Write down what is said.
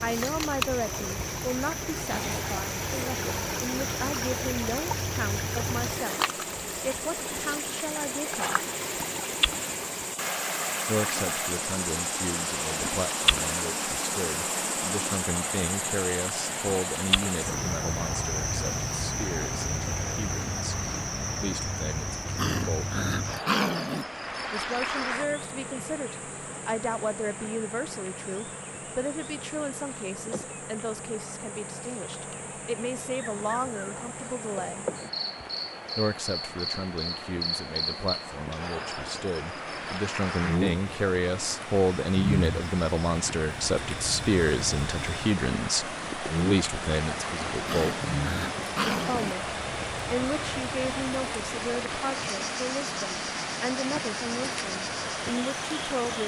I know my Baretti will not be satisfied with a record in which I give him no account of myself. Yet what account shall I give him? Thor accepts the trembling cubes of the platform on which we stood. The shrunken thing, Carius, pulled any unit of the metal monster except spheres and tetrahedrons, at least within its bolt. This notion deserves to be considered. I doubt whether it be universally true, but if it be true in some cases, and those cases can be distinguished, it may save a long and uncomfortable delay. Nor except for the trembling cubes that made the platform on which we stood, did this shrunken thing, Carius, hold any unit of the metal monster except its spheres and tetrahedrons, at least within its physical bulk. In which you gave me notice of your departure for Lisbon, and another from Lisbon, in which you told me